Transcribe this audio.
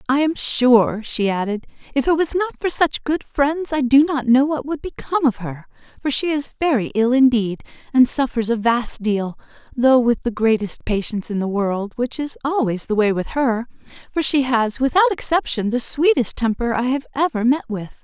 I am sure," she added, "if it was not for such good friends, I do not know what would become of her, for she is very ill indeed, and suffers a vast deal, though with the greatest patience in the world, which is always the way with her, for she has, without exception, the sweetest temper I have ever met with.